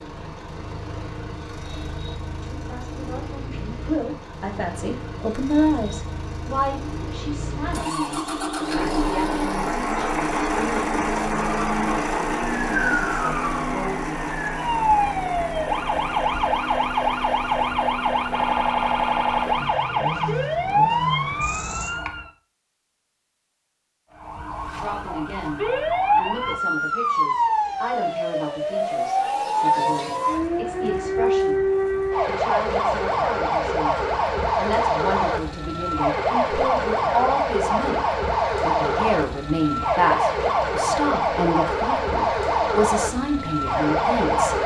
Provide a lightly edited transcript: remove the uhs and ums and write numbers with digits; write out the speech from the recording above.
Will, I fancy, open their eyes. Why, she's snapping. Rocking again. And look at some of the pictures. I don't care about the features, said the boy. It's the expression. The child has no power, and that's wonderful to begin with. And filled with all his might, but the hair remained fast. Stop and look backward was a sign painted on the fence.